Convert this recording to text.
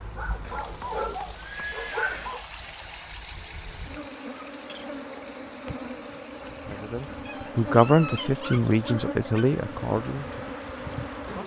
President, who governed the 15 regions of Italy according to